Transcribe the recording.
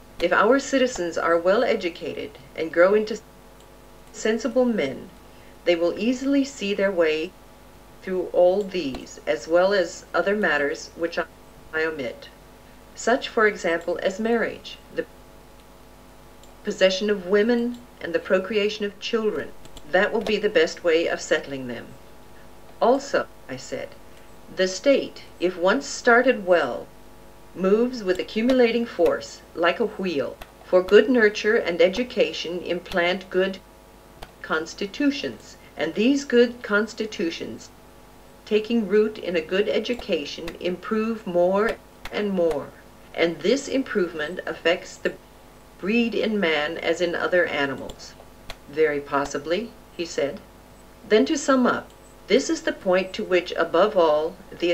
If our citizens are well educated and grow into sensible men, they will easily see their way through all these, as well as other matters which I omit, such, for example, as marriage, the possession of women, and the procreation of children. That will be the best way of settling them. Also, I said, the state, if once started well, moves with accumulating force, like a wheel. For good nurture and education implant good constitutions, and these good constitutions, taking root in a good education, improve more and more, and this improvement affects the breed in man as in other animals. Very possibly, he said. Then to sum up, this is the point to which, above all, the